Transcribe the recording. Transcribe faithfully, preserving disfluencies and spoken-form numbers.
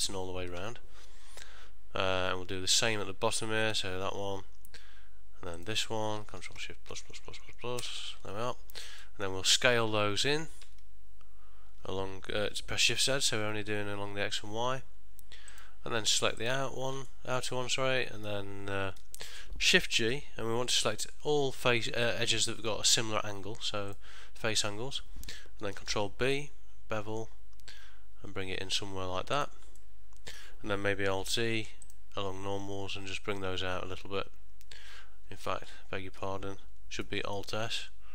all the way around. Uh, and we'll do the same at the bottom here, so that one, and then this one, Control Shift plus plus plus plus plus, there we are. And then we'll scale those in along, uh, press Shift Z, so we're only doing along the X and Y. And then select the out one, outer one, sorry, and then uh, Shift G, and we want to select all face uh, edges that have got a similar angle, so face angles, and then Control B, bevel, and bring it in somewhere like that, and then maybe Alt Z along normals and just bring those out a little bit. In fact, beg your pardon, should be Alt S.